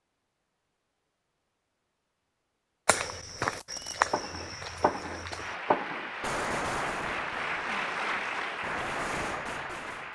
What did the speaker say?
(no speech)